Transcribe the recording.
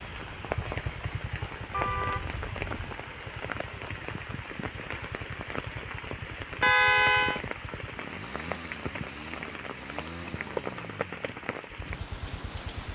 (no speech)